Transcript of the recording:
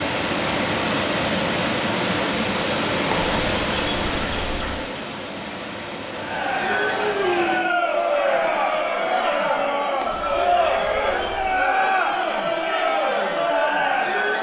(no speech)